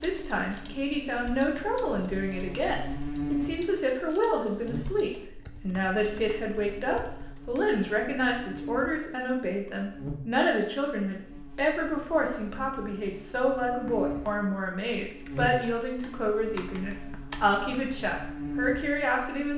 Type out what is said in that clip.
This time, Katie found no trouble in doing it again. It seems as if her will had been asleep, and now that it had waked up, the limbs recognized its orders and obeyed them. None of the children had ever before seen Papa behave so like a boy, or more amazed, but yielding to Clover's eagerness. "I'll keep it shut." Her curiosity was